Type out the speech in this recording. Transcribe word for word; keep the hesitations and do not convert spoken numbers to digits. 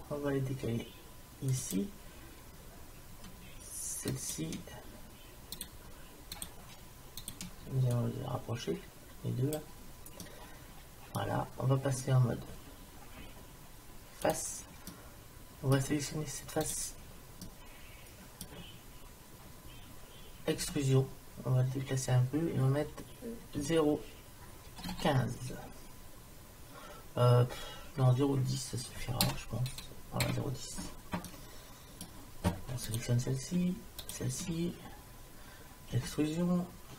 on va les ici. Celle-ci, nous allons les rapprocher, les deux là. Voilà, on va passer en mode face. On va sélectionner cette face extrusion. On va le déplacer un peu et on va mettre zéro virgule quinze. Euh, non, zéro virgule dix, ça suffira, je pense. Voilà, zéro virgule dix. On sélectionne celle-ci, celle-ci, l'extrusion,